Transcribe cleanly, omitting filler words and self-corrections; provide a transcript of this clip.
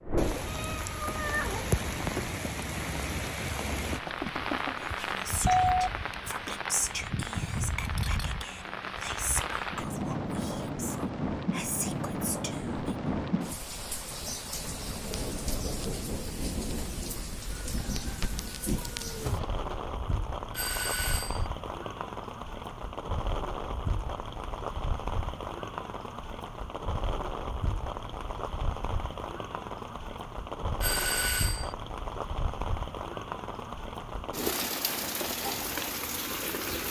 (no speech)